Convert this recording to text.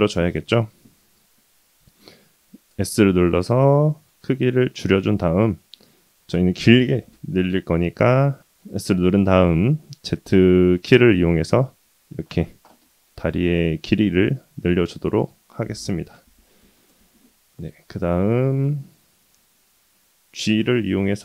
줄여줘야겠죠. S를 눌러서 크기를 줄여준 다음 저희는 길게 늘릴 거니까 S를 누른 다음 Z키를 이용해서 이렇게 다리의 길이를 늘려주도록 하겠습니다. 네, 그 다음 G를 이용해서